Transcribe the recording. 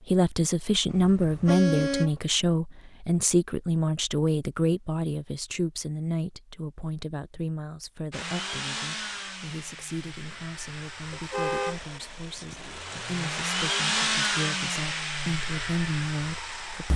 He left a sufficient number of men there to make a show, and secretly marched away the great body of his troops in the night to a point about 3 miles further up the river, where he succeeded in crossing with them before the Emperor's forces, in suspicion of his real desire, and to abandon the road